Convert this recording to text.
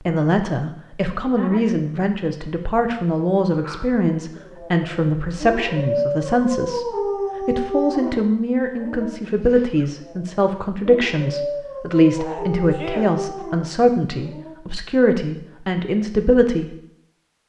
In the latter, if common reason ventures to depart from the laws of experience and from the perceptions of the senses, it falls into mere inconceivabilities and self-contradictions, at least into a chaos of uncertainty, obscurity, and instability.